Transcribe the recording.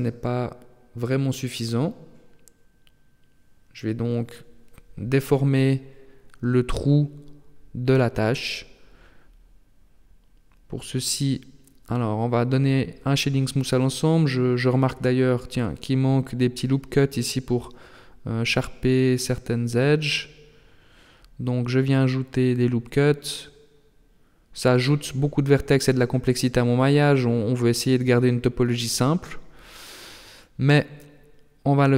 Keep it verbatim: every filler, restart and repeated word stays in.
n'est pas vraiment suffisant. Je vais donc déformer le trou de la tâche. Pour ceci, alors on va donner un shading smooth à l'ensemble. Je, je remarque d'ailleurs tiens, qu'il manque des petits loop cuts ici pour euh, sharper certaines edges. Donc je viens ajouter des loop cuts. Ça ajoute beaucoup de vertex et de la complexité à mon maillage. On, on veut essayer de garder une topologie simple. Mais on va le